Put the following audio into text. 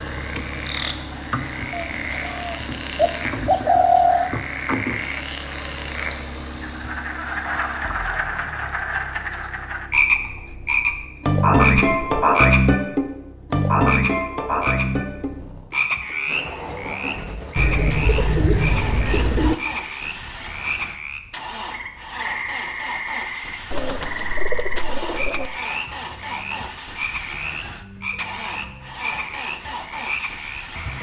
(no speech)